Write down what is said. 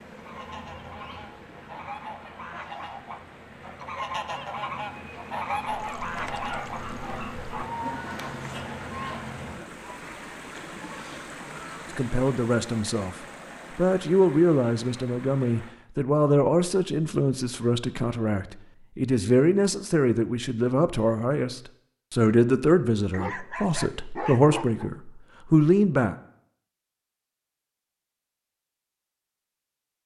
Compelled to rest himself. But you will realize, Mr. Montgomery, that while there are such influences for us to counteract, it is very necessary that we should live up to our highest. So did the third visitor, Fawcett, the horsebreaker, who leaned back